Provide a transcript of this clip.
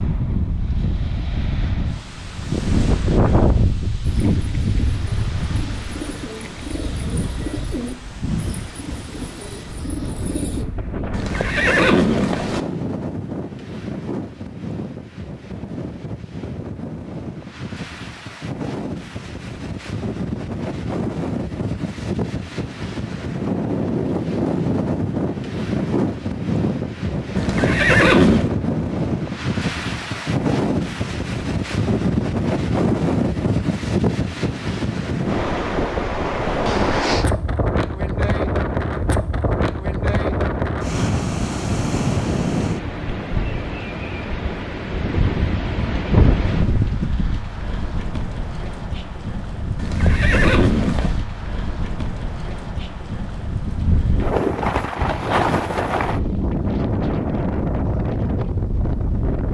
(no speech)